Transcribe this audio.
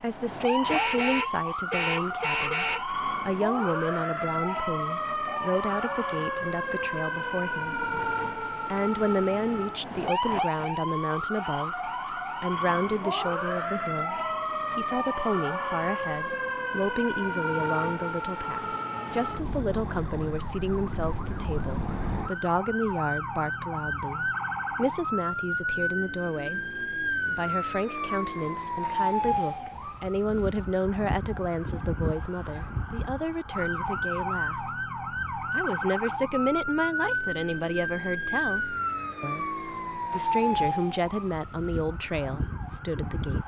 As the stranger came in sight of the lone cabin, a young woman on a brown pony rode out of the gate and up the trail before him. And when the man reached the open ground on the mountain above and rounded the shoulder of the hill, he saw the pony far ahead, loping easily along the little path. Just as the little company were seating themselves at the table, the dog in the yard barked loudly. Mrs. Matthews appeared in the doorway. By her frank countenance and kindly look, anyone would have known her at a glance as the boy's mother. The other returned with a gay laugh. "I was never sick a minute in my life that anybody ever heard tell." The stranger whom Jed had met on the old trail stood at the gate.